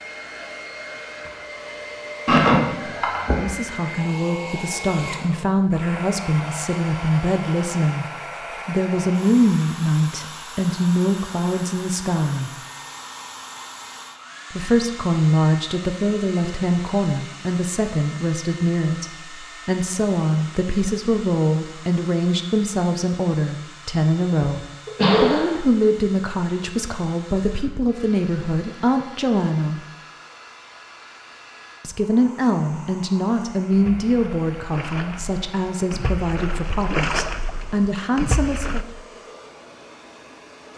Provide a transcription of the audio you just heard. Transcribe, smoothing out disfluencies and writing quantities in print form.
Mrs. Hawken awoke with a start and found that her husband was sitting up in bed listening. There was a moon that night, and no clouds in the sky. The first coin lodged at the further left-hand corner, and the second rested near it. And so on, the pieces were rolled and arranged themselves in order, 10 in a row. The woman who lived in the cottage was called by the people of the neighborhood Aunt Joanna. She was given an L and not a mean deal board coffin such as is provided for paupers, and a handsome